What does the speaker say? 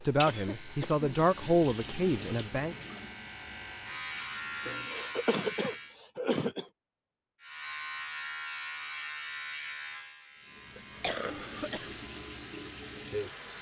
About him, he saw the dark hole of a cave in a bank.